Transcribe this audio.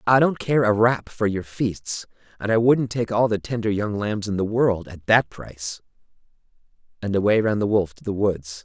I don't care a rap for your feasts, and I wouldn't take all the tender young lambs in the world at that price." And away ran the wolf to the woods.